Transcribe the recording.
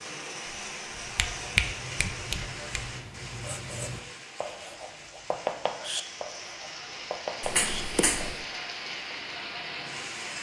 (no speech)